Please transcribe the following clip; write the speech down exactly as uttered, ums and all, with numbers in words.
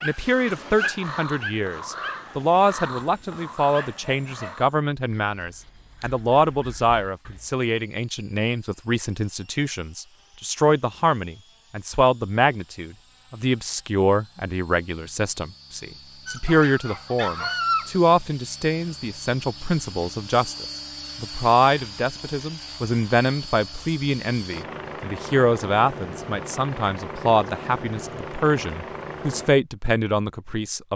In a period of thirteen hundred years, the laws had reluctantly followed the changes of government and manners, and the laudable desire of conciliating ancient names with recent institutions destroyed the harmony and swelled the magnitude of the obscure and irregular system. See, superior to the form, too often disdains the essential principles of justice. The pride of despotism was envenomed by plebeian envy, and the heroes of Athens might sometimes applaud the happiness of the Persian, whose fate depended on the caprice of